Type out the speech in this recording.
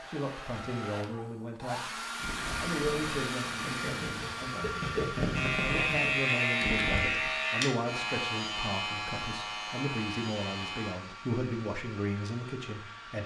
She locked the front in the old room and went out. I'm really sitting on the wide stretches of park and coppice and the breezy moorlands beyond, who had been washing greens in the kitchen.